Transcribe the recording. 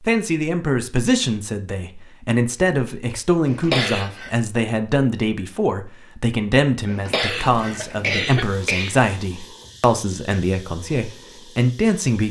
"Fancy the Emperor's position," said they, and instead of extolling Kutuzov as they had done the day before, they condemned him as the cause of the Emperor's anxiety, and the Éconcier, and dancing